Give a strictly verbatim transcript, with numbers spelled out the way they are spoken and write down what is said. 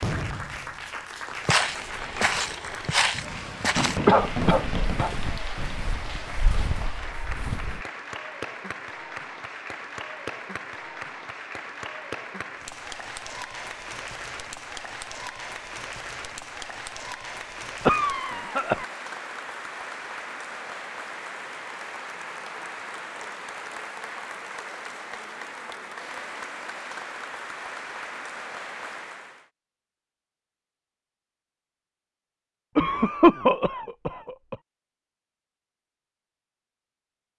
(no speech)